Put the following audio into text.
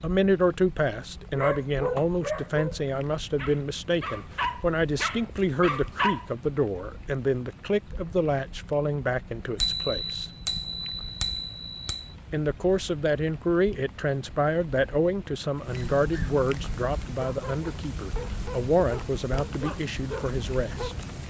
A minute or two passed, and I began almost to fancy I must have been mistaken, when I distinctly heard the creak of the door, and then the click of the latch falling back into its place. In the course of that inquiry it transpired that, owing to some unguarded words dropped by the under keeper, a warrant was about to be issued for his arrest.